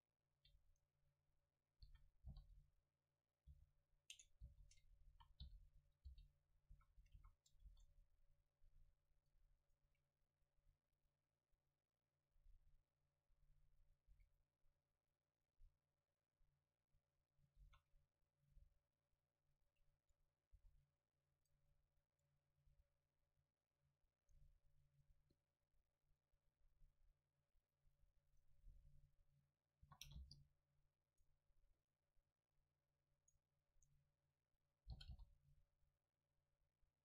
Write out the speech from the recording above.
(no speech)